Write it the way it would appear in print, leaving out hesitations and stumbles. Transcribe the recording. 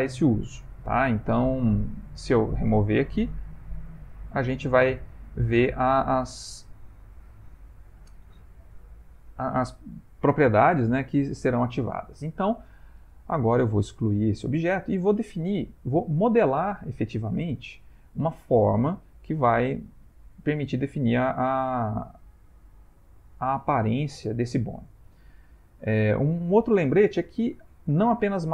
esse uso, tá? Então, se eu remover aqui, a gente vai ver as propriedades, né, que serão ativadas. Então, agora eu vou excluir esse objeto e vou modelar efetivamente uma forma que vai permitir definir a aparência desse bônus. Um outro lembrete é que não apenas